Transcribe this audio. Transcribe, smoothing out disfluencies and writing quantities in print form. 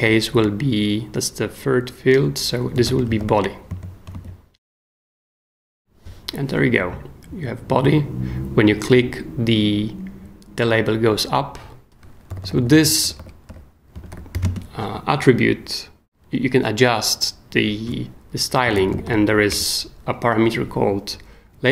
case will be, that's the third field, so this will be body. And there you go, you have body. When you click, the label goes up. So this attribute, you can adjust the styling, and there is a parameter called